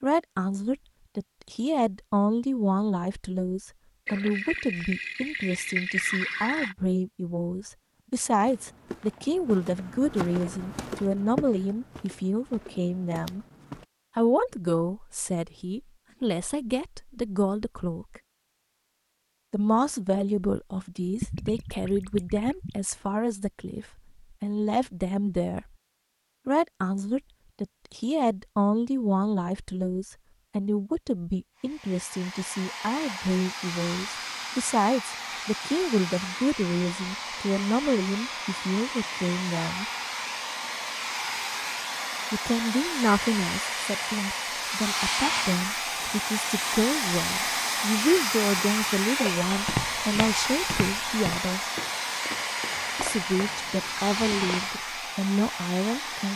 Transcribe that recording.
Red answered that he had only one life to lose, and it would be interesting to see how brave he was. Besides, the king would have good reason to ennoble him if he overcame them. "I won't go," said he, "unless I get the gold cloak." The most valuable of these they carried with them as far as the cliff, and left them there. Red answered that he had only one life to lose, and it would be interesting to see how brave he was. Besides, the king would have good reason to ennoble him if he overcame them. "We can do nothing else," said Flint, "than attack them. It is to go well. You will go against the little one, and I shall kill the other." It's a witch that ever lived, and no iron can